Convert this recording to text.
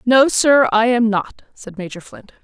"No, sir, I am not," said Major Flint.